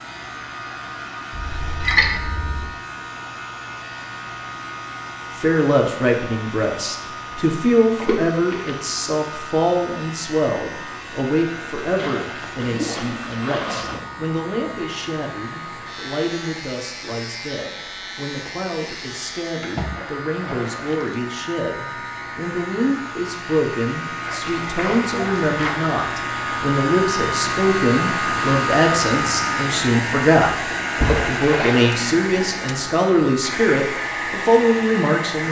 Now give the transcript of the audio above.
Fair love's ripening breast, to feel forever itself fall and swell, awake forever in a sweet unrest. When the lamp is shattered, the light in the dust lies dead. When the cloud is scattered, the rainbow's glory is shed. When the lute is broken, sweet tones are remembered not. When the lips have spoken, loved accents are soon forgot. Of the book in a serious and scholarly spirit, the following remarks only